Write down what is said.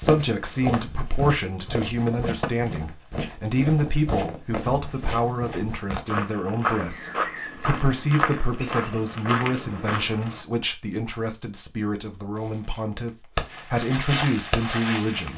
The subject seemed proportioned to human understanding, and even the people, who felt the power of interest in their own breasts, could perceive the purpose of those numerous inventions which the interested spirit of the Roman pontiff had introduced into religion.